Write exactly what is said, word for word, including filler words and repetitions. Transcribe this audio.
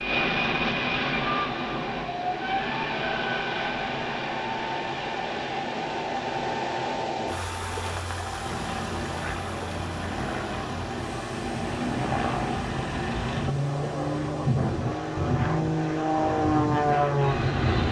(no speech)